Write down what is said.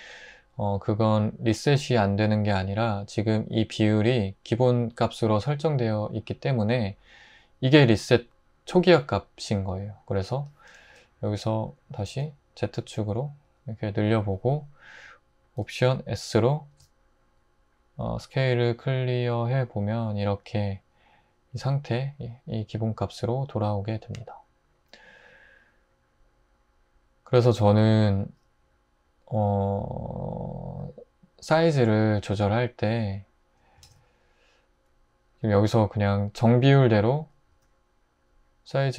그건 리셋이 안 되는 게 아니라 지금 이 비율이 기본 값으로 설정되어 있기 때문에 이게 리셋 초기화 값인 거예요. 그래서 여기서 다시 Z축으로 이렇게 늘려보고 옵션 S로 스케일을 클리어 해 보면 이렇게 이 상태, 이 기본 값으로 돌아오게 됩니다. 그래서 저는 사이즈를 조절할 때 여기서 그냥 정비율대로 사이즈